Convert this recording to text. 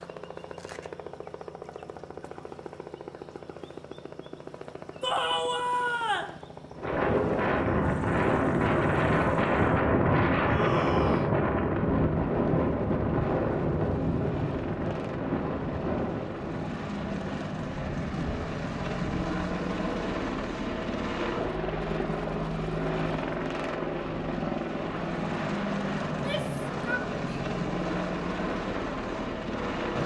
(no speech)